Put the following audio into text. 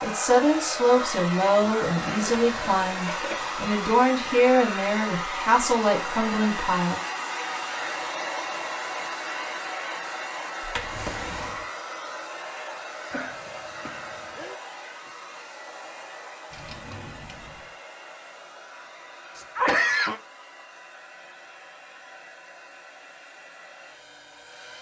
Its southern slopes are low and easily climbed, and adorned here and there with castle-like crumbling piles.